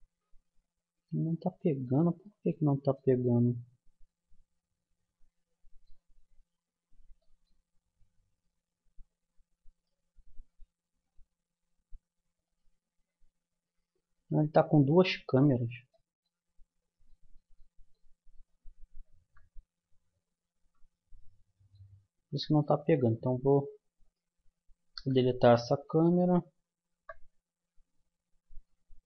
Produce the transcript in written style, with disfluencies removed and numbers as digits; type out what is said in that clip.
Não tá pegando. Por que que não tá pegando? Ele tá com duas câmeras. Isso que não tá pegando. Então vou deletar essa câmera.